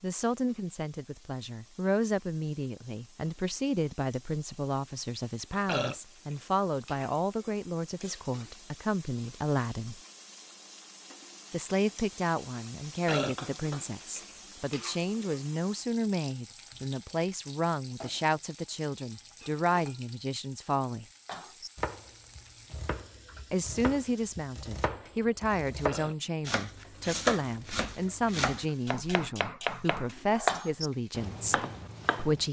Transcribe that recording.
The Sultan consented with pleasure, rose up immediately, and preceded by the principal officers of his palace, and followed by all the great lords of his court, accompanied Aladdin. The slave picked out one and carried it to the princess, but the change was no sooner made than the place rung with the shouts of the children, deriding the magician's folly. As soon as he dismounted, he retired to his own chamber, took the lamp, and summoned the genie as usual, who professed his allegiance, which he